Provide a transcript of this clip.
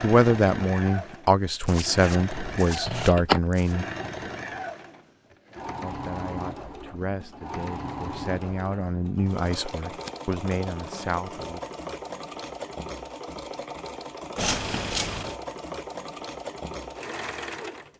The weather that morning, August 27th, was dark and rainy. I felt that I ought to rest the day before setting out on a new ice work. It was made on the south of